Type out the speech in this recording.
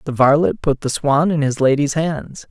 The varlet put the swan in his lady's hands,